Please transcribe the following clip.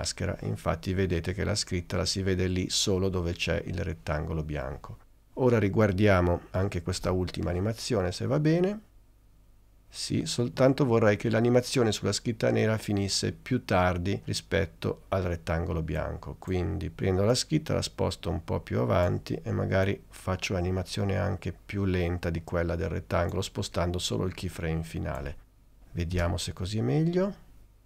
maschera. Infatti vedete che la scritta la si vede lì solo dove c'è il rettangolo bianco. Ora riguardiamo anche questa ultima animazione, se va bene. Sì, soltanto vorrei che l'animazione sulla scritta nera finisse più tardi rispetto al rettangolo bianco. Quindi prendo la scritta, la sposto un po' più avanti e magari faccio l'animazione anche più lenta di quella del rettangolo, spostando solo il keyframe finale. Vediamo se così è meglio.